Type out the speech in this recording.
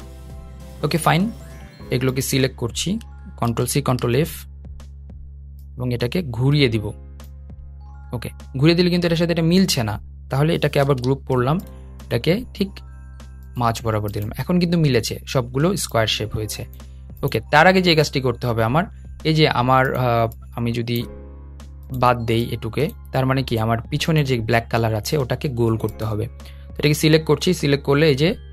Okay fine, এগুলোকে select করছি, Ctrl+C Ctrl+F এবং এটাকে ঘুরিয়ে দিব। ওকে, ঘুরিয়ে দিলে কিন্তু এটার সাথে এটা মিলছে না, তাহলে এটাকে আবার গ্রুপ করলাম, এটাকে ঠিক মাঝ বরাবর দিলাম, এখন কিন্তু মিলেছে, সবগুলো স্কোয়ার শেপ হয়েছে। ওকে, তার আগে যে কাজটি করতে হবে আমার, এই যে আমি যদি বাদ দেই এটুকে, তার মানে কি আমার পিছনের যে ব্ল্যাক কালার আছে ওটাকে গোল করতে হবে। এটাকে সিলেক্ট করছি, সিলেক্ট করলে এই যে